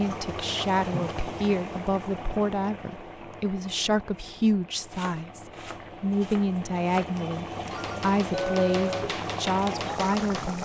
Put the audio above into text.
gigantic shadow appeared above the port ever. It was a shark of huge size, moving in diagonally, eyes ablaze, jaws wide open,